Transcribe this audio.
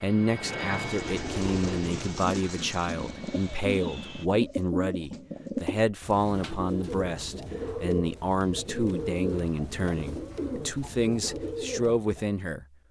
And next after it came the naked body of a child, impaled, white and ruddy, the head fallen upon the breast, and the arms too dangling and turning. Two things strove within her,